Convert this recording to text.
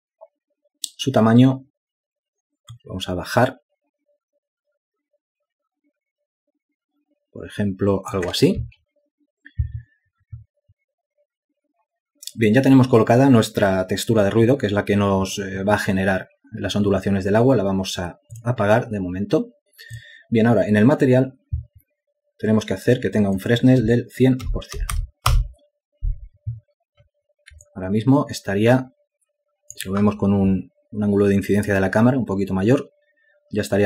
Su tamaño vamos a bajar, por ejemplo, algo así. Bien, ya tenemos colocada nuestra textura de ruido, que es la que nos va a generar las ondulaciones del agua. La vamos a apagar de momento. Bien, ahora en el material tenemos que hacer que tenga un Fresnel del 100%. Ahora mismo estaría, si lo vemos con un ángulo de incidencia de la cámara un poquito mayor, ya estaría